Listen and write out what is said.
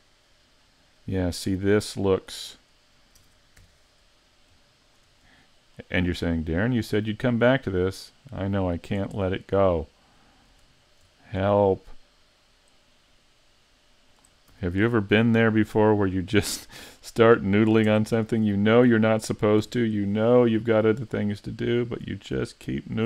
Yeah, see, this looks... And you're saying, Darren, you said you'd come back to this. I know, I can't let it go. Help. Have you ever been there before where you just start noodling on something? You know you're not supposed to. You know you've got other things to do, but you just keep noodling.